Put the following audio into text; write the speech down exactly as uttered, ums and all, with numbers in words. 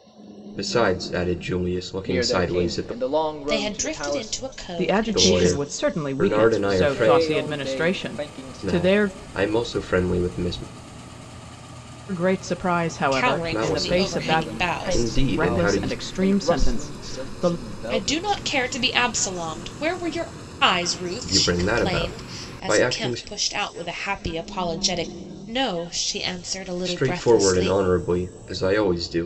Besides, added Julius, looking sideways at the... The they had drifted into a cove. The agitation would certainly weaken so thought the administration. No, to their... I am also friendly with Miss... Great surprise, however, in the face of that Indeed, reckless and extreme sentence. The... I do not care to be Absalomed. Where were your eyes, Ruth? You bring that about. As the Kemp pushed out with a happy, apologetic... No, she answered a little breathlessly. Straightforward and honorably, as I always do.